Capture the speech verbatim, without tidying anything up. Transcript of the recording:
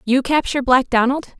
You capture Black Donald?